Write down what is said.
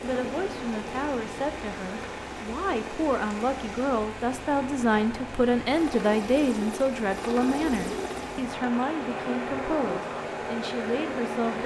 But a voice from the tower said to her, "Why, poor unlucky girl, dost thou design to put an end to thy days in so dreadful a manner?" His mind became composed, and she laid herself